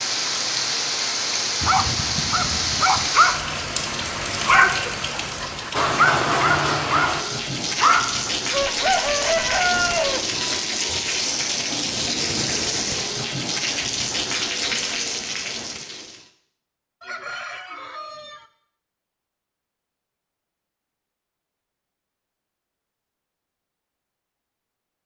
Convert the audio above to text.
(no speech)